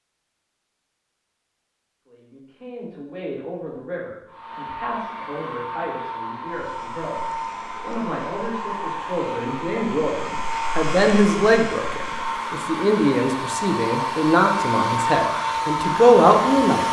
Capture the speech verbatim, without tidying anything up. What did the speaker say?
You came to wade over the river and passed over Titus's European hill. One of my elder sister's children, named Roy, had then his leg broken, which the Indians, perceiving, they knocked him on his head, and to go out in the night